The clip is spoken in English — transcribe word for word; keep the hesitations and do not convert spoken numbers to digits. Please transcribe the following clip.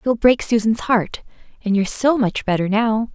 You'll break Susan's heart, and you're so much better now.